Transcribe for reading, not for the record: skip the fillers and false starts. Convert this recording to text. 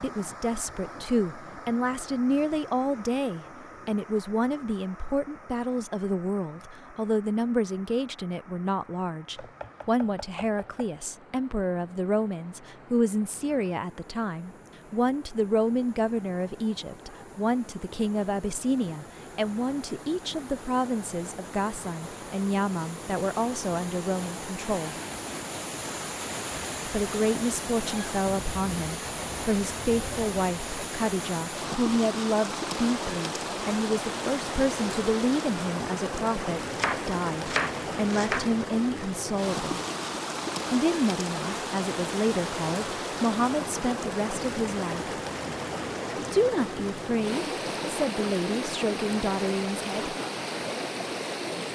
It was desperate too, and lasted nearly all day, and it was one of the important battles of the world, although the numbers engaged in it were not large. One went to Heraclius, emperor of the Romans, who was in Syria at the time, one to the Roman governor of Egypt, one to the king of Abyssinia, and one to each of the provinces of Ghassan and Yamam that were also under Roman control. But a great misfortune fell upon him, for his faithful wife, Khadijah, whom he had loved deeply, and who was the first person to believe in him as a prophet, died, and left him inconsolable. And in Medina, as it was later called, Muhammad spent the rest of his life. "Do not be afraid," said the lady, stroking Dadarin's head.